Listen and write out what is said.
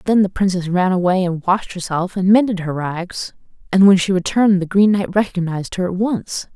Then the princess ran away and washed herself and mended her rags, and when she returned, the Green Knight recognized her at once.